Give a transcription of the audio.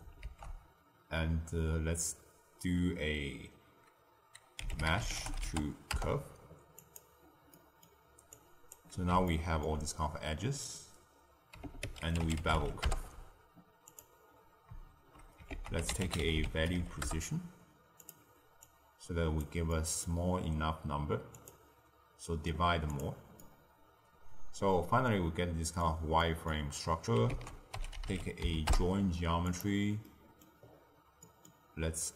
And let's do a mesh to curve. So now we have all these kind of edges, and we bevel curve. Let's take a value precision so that we give a small enough number, so divide more. So finally we get this kind of wireframe structure. Take a join geometry. Let's